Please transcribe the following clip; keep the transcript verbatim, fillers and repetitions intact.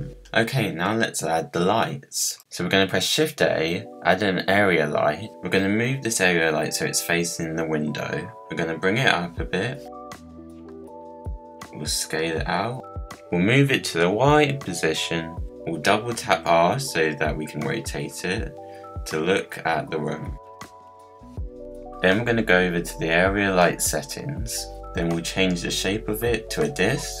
Okay, now let's add the lights. So we're going to press Shift A, add an area light. We're going to move this area light so it's facing the window. We're going to bring it up a bit. We'll scale it out. We'll move it to the Y position. We'll double tap R so that we can rotate it to look at the room. Then we're going to go over to the area light settings. Then we'll change the shape of it to a disc.